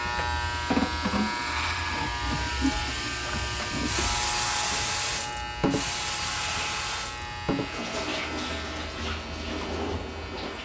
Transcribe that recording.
(no speech)